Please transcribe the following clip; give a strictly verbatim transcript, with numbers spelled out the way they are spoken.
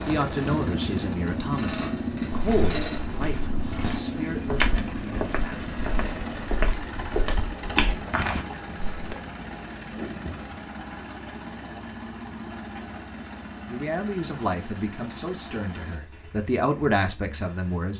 He ought to know that she's a mere automaton, cold, lifeless, spiritless, and ineffective. The realities of life had become so stern to her that the outward aspects of them were as